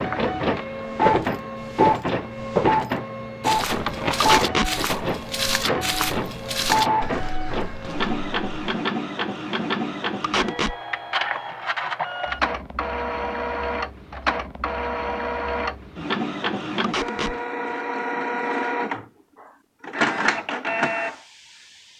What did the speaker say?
(no speech)